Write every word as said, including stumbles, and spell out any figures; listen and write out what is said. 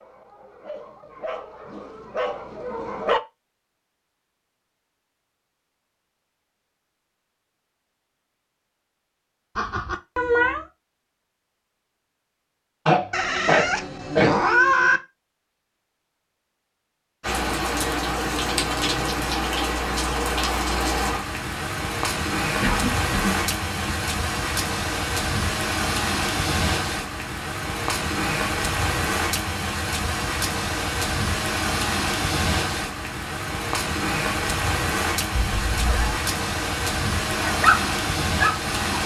(no speech)